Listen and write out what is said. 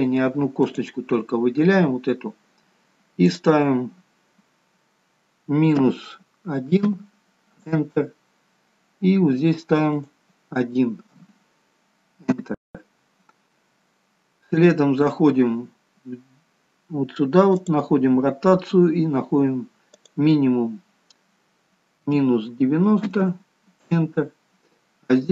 Не одну косточку только выделяем, вот эту, и ставим -1, Enter, и вот здесь ставим 1, Enter. Следом заходим вот сюда, вот находим ротацию и находим минимум -90, Enter.